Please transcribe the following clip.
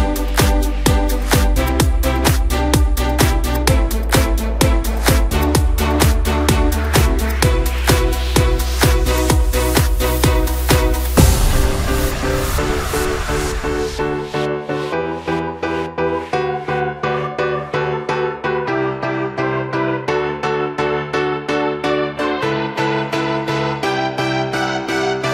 (no speech)